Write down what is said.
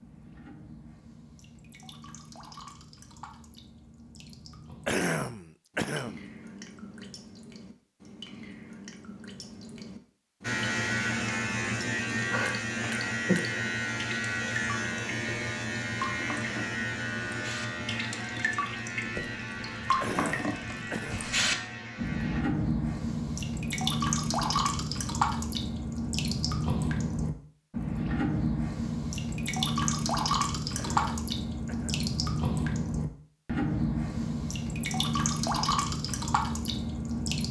(no speech)